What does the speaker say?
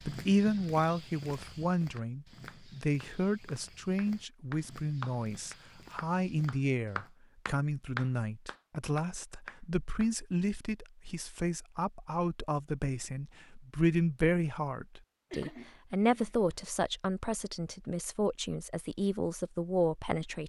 But even while he was wondering, they heard a strange whispering noise high in the air, coming through the night. At last, the prince lifted his face up out of the basin, breathing very hard. And never thought of such unprecedented misfortunes as the evils of the war penetrated